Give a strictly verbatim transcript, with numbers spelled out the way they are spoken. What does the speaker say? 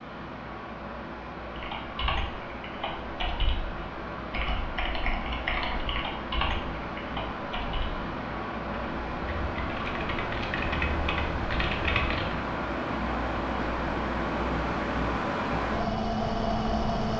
(no speech)